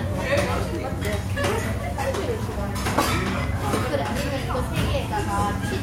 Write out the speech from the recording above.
(no speech)